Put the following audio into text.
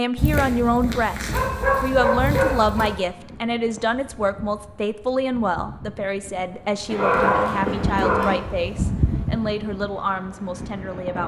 I am here on your own breast, for you have learned to love my gift, and it has done its work most faithfully and well, the fairy said as she looked into the happy child's bright face and laid her little arms most tenderly about